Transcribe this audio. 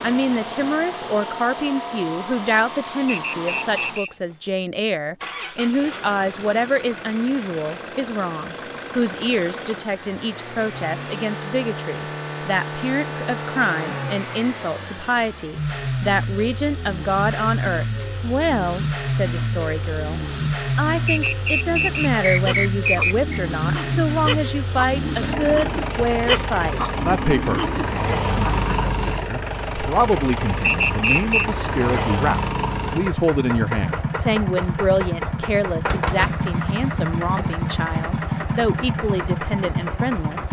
I mean the timorous or carping few who doubt the tendency of such books as Jane Eyre, in whose eyes whatever is unusual is wrong, whose ears detect in each protest against bigotry that parent of crime and insult to piety, that regent of God on earth. "Well," said the Story Girl, "I think it doesn't matter whether you get whipped or not, so long as you fight a good, square fight." That paper, probably contains the name of the spirit who rapped. Please hold it in your hand. Sanguine, brilliant, careless, exacting, handsome, romping child, though equally dependent and friendless,